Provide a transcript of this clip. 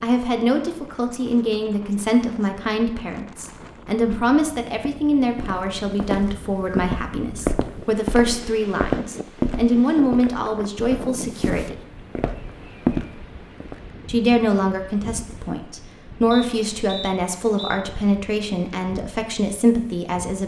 I have had no difficulty in gaining the consent of my kind parents, and am promised that everything in their power shall be done to forward my happiness," were the first 3 lines, and in one moment all was joyful security. She dared no longer contest the point, nor refuse to have been as full of arch penetration and affectionate sympathy as Isabel